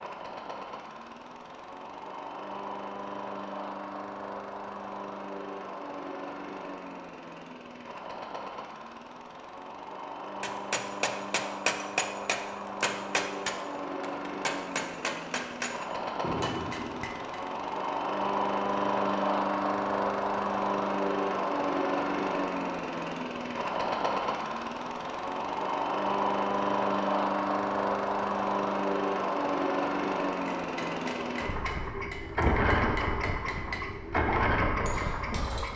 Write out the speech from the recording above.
(no speech)